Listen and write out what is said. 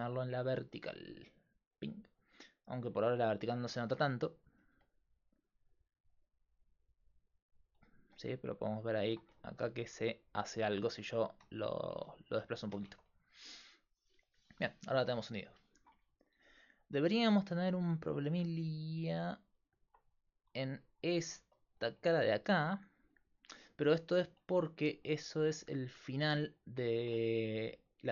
en la vertical. Ping. Aunque por ahora la vertical no se nota tanto. Sí, pero podemos ver ahí acá que se hace algo si yo lo desplazo un poquito. Bien, ahora la tenemos unido. Deberíamos tener un problemilla en esta cara de acá. Pero esto es porque eso es el final de